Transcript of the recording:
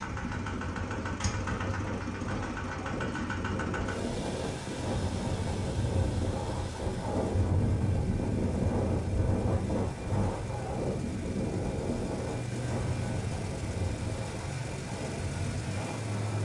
(no speech)